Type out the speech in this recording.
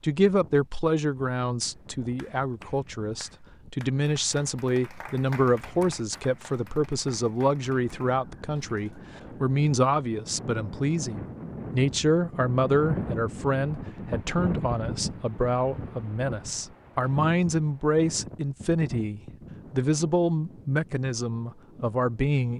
to give up their pleasure grounds to the agriculturist, to diminish sensibly the number of horses kept for the purposes of luxury throughout the country, were means obvious but unpleasing. Nature, our mother and our friend, had turned on us a brow of menace. Our minds embrace infinity. The visible mechanism of our being